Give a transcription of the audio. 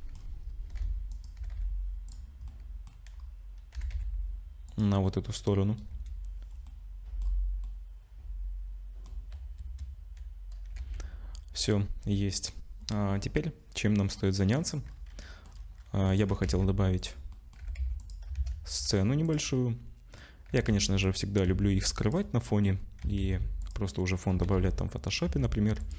на вот эту сторону. Все есть. Теперь, чем нам стоит заняться? Я бы хотел добавить сцену небольшую. Я, конечно же, всегда люблю их скрывать на фоне и просто уже фон добавлять там в фотошопе, например.